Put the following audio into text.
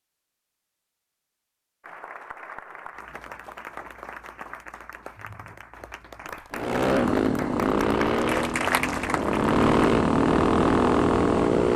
(no speech)